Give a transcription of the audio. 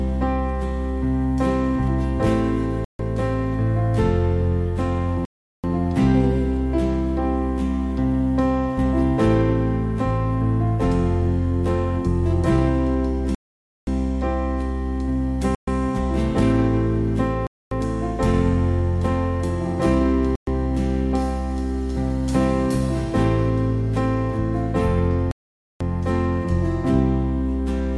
(no speech)